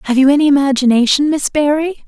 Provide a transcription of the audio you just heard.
Have you any imagination, Miss Barry?